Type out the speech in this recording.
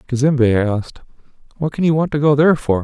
Kazembe asked, "What can you want to go there for?"